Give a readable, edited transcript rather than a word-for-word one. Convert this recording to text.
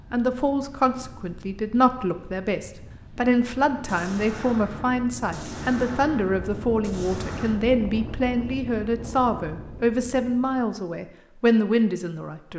and the falls consequently did not look their best, but in flood time they form a fine sight, and the thunder of the falling water can then be plainly heard at Tsavo, over 7 miles away, when the wind is in the right direction.